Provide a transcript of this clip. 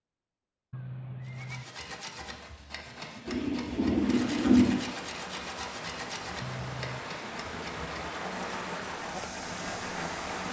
(no speech)